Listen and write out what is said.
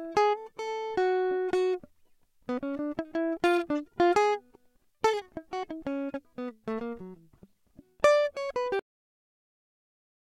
(no speech)